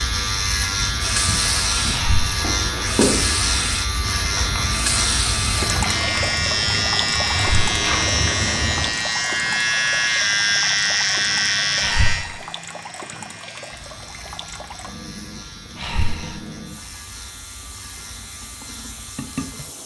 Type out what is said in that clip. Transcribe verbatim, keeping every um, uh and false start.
(no speech)